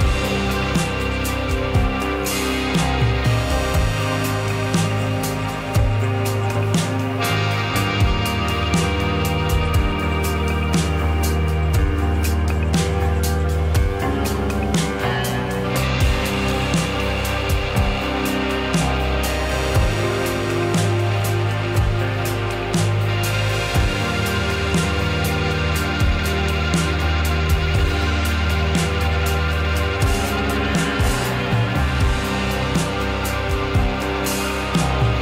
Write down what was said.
(no speech)